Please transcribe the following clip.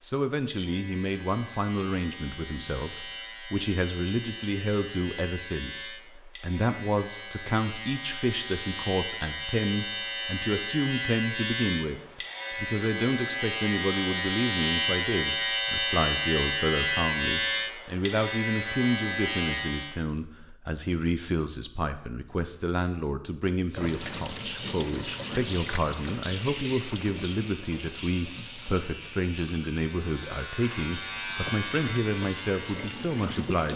So eventually he made one final arrangement with himself, which he has religiously held to ever since, and that was to count each fish that he caught as 10, and to assume 10 to begin with, because I don't expect anybody would believe me if I did, replies the old fellow calmly, and without even a tinge of bitterness in his tone, as he refills his pipe and requests the landlord to bring him 3 of scotch, cold. Beg your pardon, I hope you will forgive the liberty that we, perfect strangers in the neighborhood, are taking, but my friend here and myself would be so much obliged